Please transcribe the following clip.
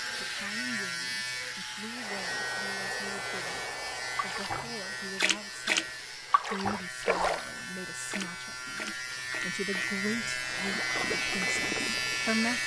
The time waned and flew away towards the river, but before he was out of sight, the lady swallow made a snatch at him, and to the great grief of the princess, her master